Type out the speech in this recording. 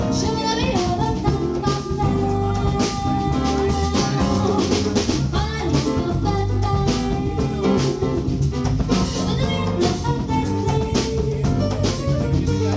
(no speech)